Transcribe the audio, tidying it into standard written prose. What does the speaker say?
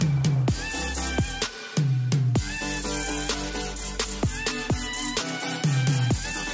(no speech)